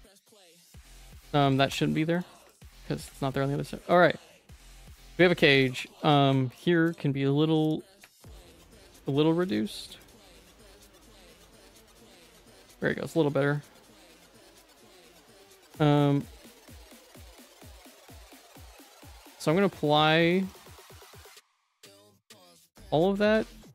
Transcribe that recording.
That shouldn't be there because it's not there on the other side. All right, we have a cage. Here can be a little reduced. There it goes, a little better. So I'm going to apply all of that